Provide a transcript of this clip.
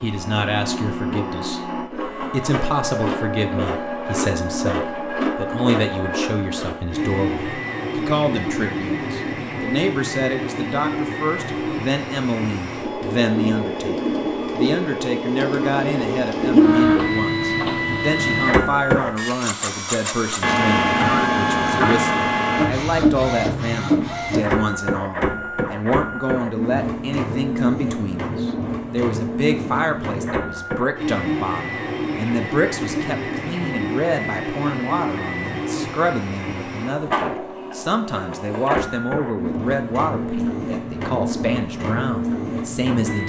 He does not ask your forgiveness. It's impossible to forgive me, he says himself, but only that you would show yourself in his doorway. He called them tribunes. The neighbor said it was the doctor first, then Emmeline, then the undertaker. The undertaker never got in ahead of Emmeline but once. Then she hung fire on a rhyme for the dead person's name, which was whistling. I liked all that family, dead ones and all, and weren't going to let anything come between us. There was a big fireplace that was bricked on the bottom, and the bricks was kept clean and red by pouring water on them and scrubbing them with another brick. Sometimes they washed them over with red water paint that they call Spanish brown, same as they